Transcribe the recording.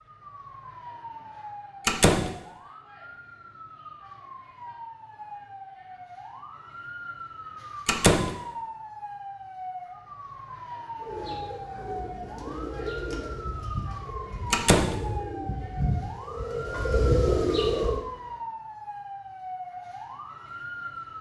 (no speech)